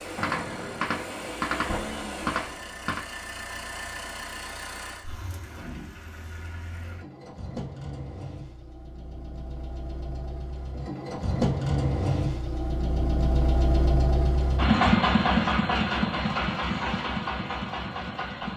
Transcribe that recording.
(no speech)